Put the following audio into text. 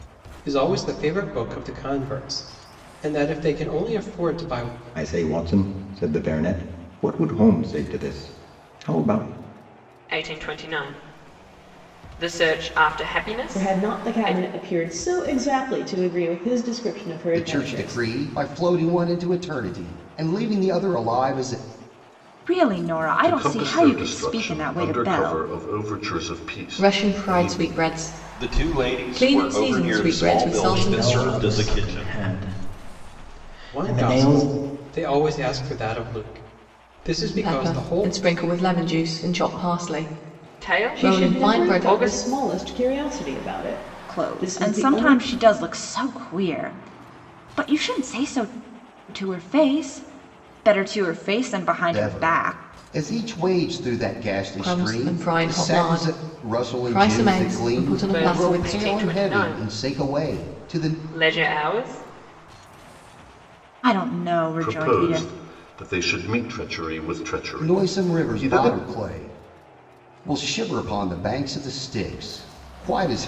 is always the favorite book of the converts, and that if they can only afford to buy... I say, Watson, said the baronet, what would Holmes say to this? How about 1829? The search after happiness? For had not the cabinet appeared so exactly to agree with his description of her adventures. The Church decreed by floating one into eternity and leaving the other alive as if... Really, Nora, I don't see how you could speak in that way to Belle. Of overtures of peace. Russian fried sweetbreads. The two ladies were over near the small building that served as a kitchen. One gospel, they always ask for that of Luke. This is because the whole... and sprinkle with lemon juice and chopped parsley. Tail? She should never have the smallest curiosity about it. Clothes. And sometimes she does look so queer. But you shouldn't say so to her face. Better to her face than behind her back. As each waged through that ghastly stream, the satins that rustle and gems that gleam will grow pale and heavy and sink away to the leisure hours. I don't know, rejoined Edith. That they should meet treachery with treachery. Noisome rivers, powder clay, will shiver upon the banks of the Styx, quite as